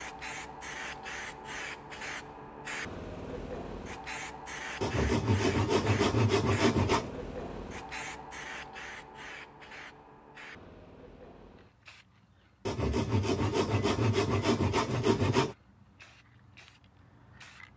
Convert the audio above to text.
(no speech)